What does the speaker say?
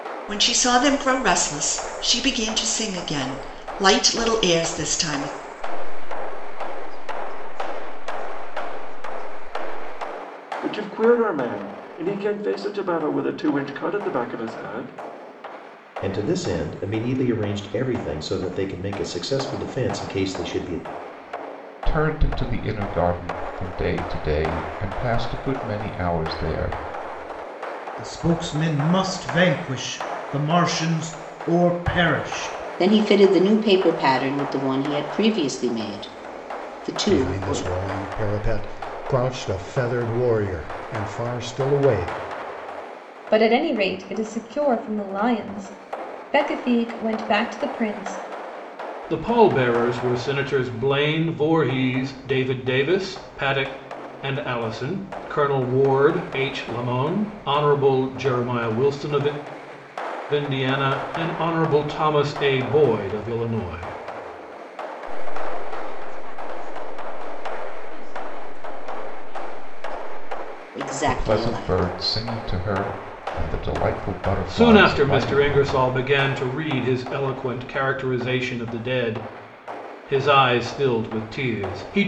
When she saw them grow restless, she began to sing again, light little airs this time. But you've queered our man, and he can't face such a battle with a 2-inch cut at the back of his head. And to this end, immediately arranged everything so that they could make a successful defense in case they should be turned into the inner garden from day to day, and passed a good many hours there. The spokesman must vanquish the Martians or perish. Then he fitted the new paper pattern with the one he had previously made. The two behind this rolling parapet crouched a feathered warrior, and far still away. But at any rate, it is secure from the lions. Bécafigue went back to the prince. The pallbearers were Senators Blaine, Voorhees, David Davis, Paddock, and Allison, Colonel Ward H. Lamon, Honorable Jeremiah Wilson of Indiana, and Honorable Thomas A. Boyd of Illinois. Exactly. The pleasant birds singing to her, and the delightful butterflies. Soon after Mr. Ingersoll began to read his eloquent characterization of the dead, his eyes filled with tears. He